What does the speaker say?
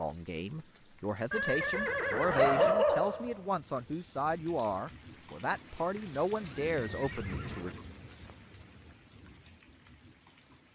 long game. Your hesitation, your evasion, tells me at once on whose side you are. For that party, no one dares openly to